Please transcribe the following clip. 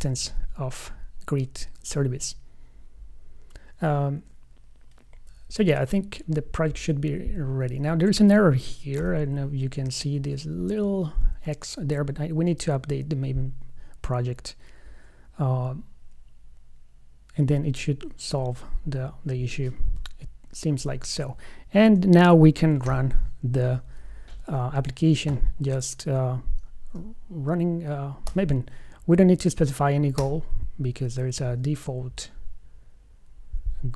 acceptance of grid service. So yeah, I think the project should be ready. Now there's an error here. I don't know if you can see this little X there, but we need to update the Maven project. And then it should solve the issue. It seems like so. And now we can run the application, just running Maven. We don't need to specify any goal because there is a default